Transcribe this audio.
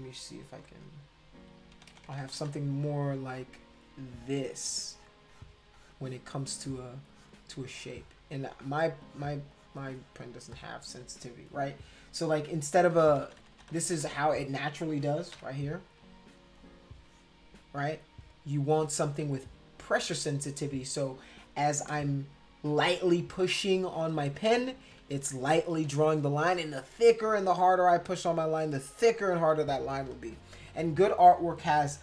Let me see if I can. I have something more like this when it comes to a shape, and my pen doesn't have sensitivity, right? So like instead of this is how it naturally does right here, right? You want something with pressure sensitivity, so as I'm lightly pushing on my pen, it's lightly drawing the line, and the thicker and the harder I push on my line, the thicker and harder that line will be. And good artwork has